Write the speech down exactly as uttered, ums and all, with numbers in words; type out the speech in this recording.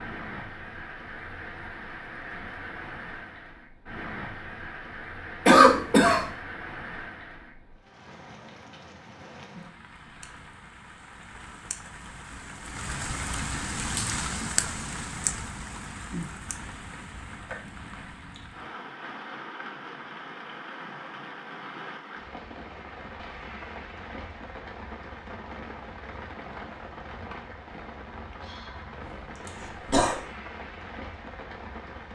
(no speech)